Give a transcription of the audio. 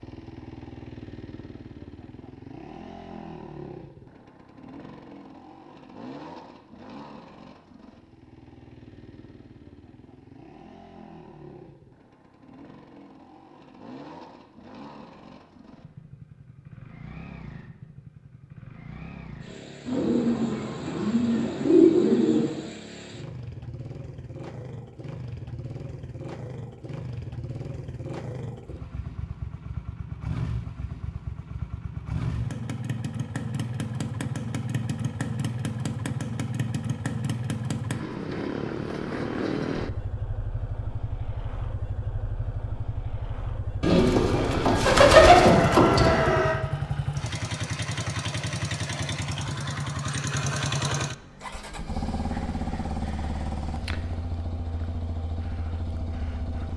(no speech)